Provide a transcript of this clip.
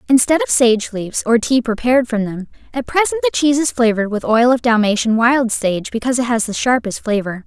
instead of sage leaves or tea prepared from them. At present, the cheese is flavored with oil of Dalmatian wild sage because it has the sharpest flavor.